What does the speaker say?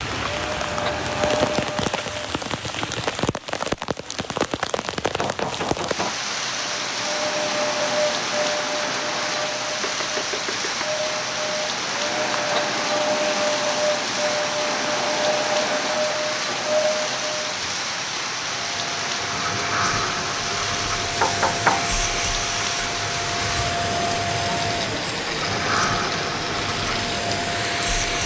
(no speech)